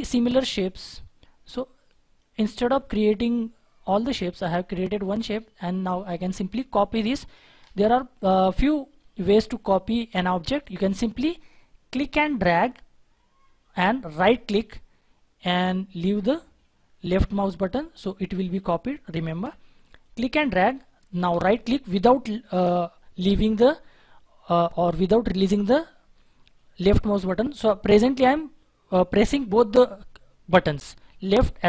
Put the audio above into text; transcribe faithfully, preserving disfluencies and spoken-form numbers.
similar shapes. So instead of creating all the shapes, I have created one shape, and now I can simply copy this. There are a uh, few ways to copy an object. You can simply click and drag and right click and leave the left mouse button, so it will be copied. Remember, click and drag, now right click without uh, leaving the uh, or without releasing the left mouse button. So presently I am uh, pressing both the buttons, left